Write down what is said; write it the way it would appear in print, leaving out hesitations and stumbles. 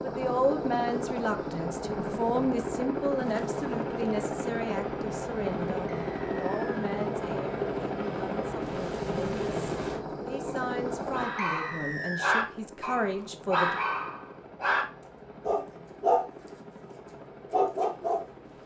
But the old man's reluctance to perform this simple and absolutely necessary act of surrender, the old man's air of these signs frightened him and shook his courage for the